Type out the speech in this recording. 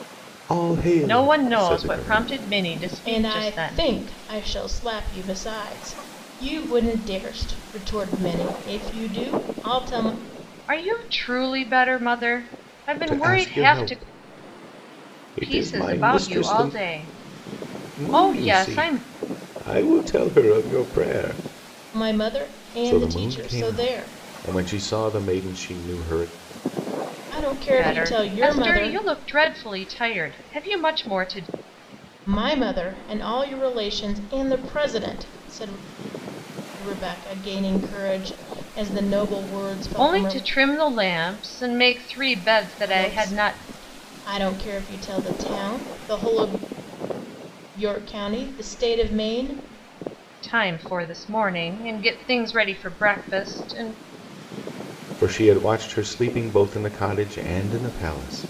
All hail. No one knows what prompted Minnie to speak just then. And I think I shall slap you besides. You wouldn't darest, retorted Minnie. If you do, I'll tell my... Are you truly better, Mother? I've been worried half to pieces about you all day. Oh, yes, I will tell her of your prayer. My mother and the teacher, so there. And when she saw the maiden, she knew her. I don't care if you tell your mother. Esther, you look dreadfully tired. Have you much more to do? My mother and all your relations and the president, said Rebecca, gaining courage as the noble words fell from her. Only to trim the lamps and make 3 beds that I had not... I don't care if you tell the town, the whole of York County, the state of Maine. Time for this morning, and get things ready for breakfast, and... For she had watched her sleeping both in the cottage and in the palace.